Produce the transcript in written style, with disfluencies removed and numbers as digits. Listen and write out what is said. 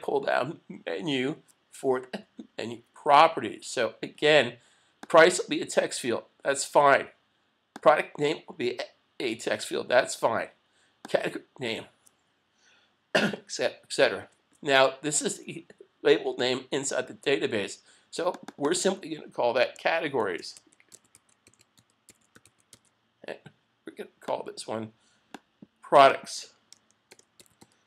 pull down menu, fourth menu, properties. So again, price will be a text field. That's fine. Product name will be a text field. That's fine. Category name, etc. Now, this is the labeled name inside the database. So we're simply going to call that categories. And we're going to call this one products.